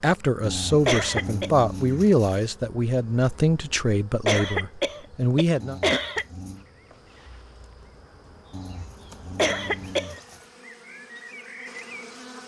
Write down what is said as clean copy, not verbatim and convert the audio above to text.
After a sober second thought, we realized that we had nothing to trade but labor, and we had not...